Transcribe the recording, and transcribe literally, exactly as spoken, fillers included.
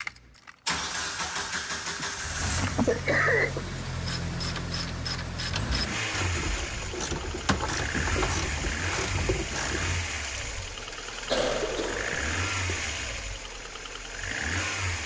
(no speech)